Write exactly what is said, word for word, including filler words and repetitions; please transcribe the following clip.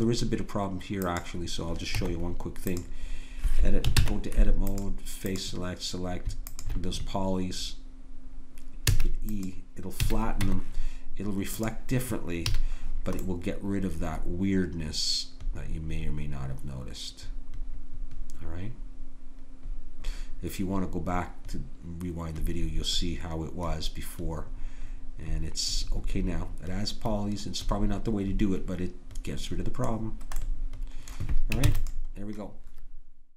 There is a bit of problem here actually, so I'll just show you one quick thing. Edit, go to edit mode, face select, select those polys, hit E, it'll flatten them, it'll reflect differently, but it will get rid of that weirdness that you may or may not have noticed. All right. If you want to go back to rewind the video, you'll see how it was before, and it's okay now. It has polys. It's probably not the way to do it, but it gets rid of the problem. All right, there we go.